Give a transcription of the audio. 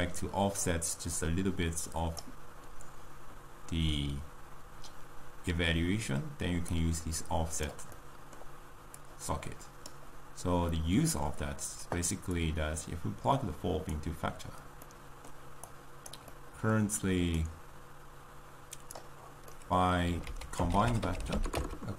like to offset just a little bit of the evaluation, then you can use this offset socket. So the use of that is basically that if we plug the fob into factor, currently by combining factor,